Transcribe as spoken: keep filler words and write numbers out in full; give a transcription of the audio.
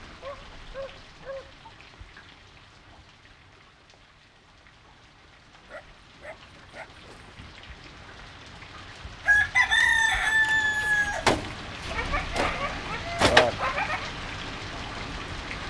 (no speech)